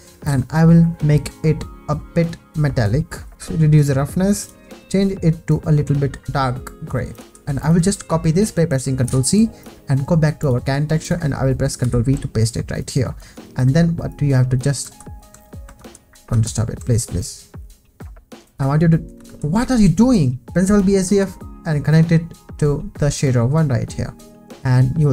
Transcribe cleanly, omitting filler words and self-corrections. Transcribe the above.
and I will make it a bit metallic. So reduce the roughness, change it to a little bit dark gray, and I will just copy this by pressing Ctrl C and go back to our can texture, and I will press Ctrl V to paste it right here. And then what do you have to just don't disturb it, please. I want you to, what are you doing? Principal BSDF and connect it to the shader 1 right here, and you will